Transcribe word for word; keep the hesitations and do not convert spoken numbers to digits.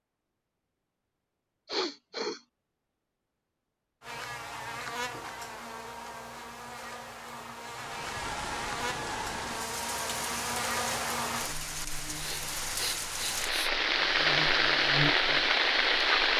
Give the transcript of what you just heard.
(no speech)